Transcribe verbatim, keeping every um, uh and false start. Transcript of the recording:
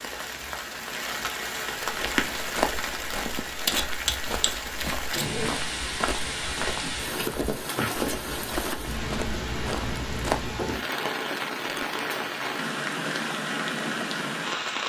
(no speech)